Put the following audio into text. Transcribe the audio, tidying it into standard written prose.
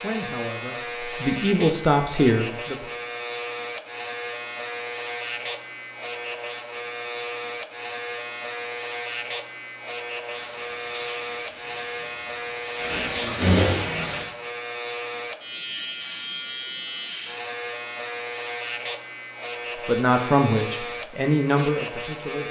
When, however, the evil stops here, but not from which any number of particular